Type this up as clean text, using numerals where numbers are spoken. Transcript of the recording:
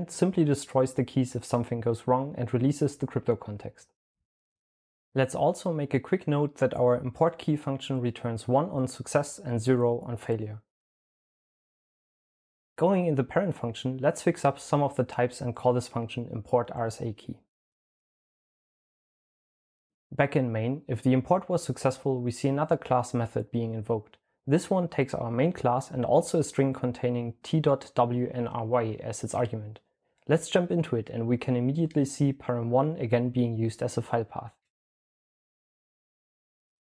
It simply destroys the keys if something goes wrong and releases the crypto context. Let's also make a quick note that our import key function returns 1 on success and 0 on failure. Going in the parent function, let's fix up some of the types and call this function import RSA key. Back in main, if the import was successful, we see another class method being invoked. This one takes our main class and also a string containing t.wnry as its argument. Let's jump into it and we can immediately see param1 again being used as a file path.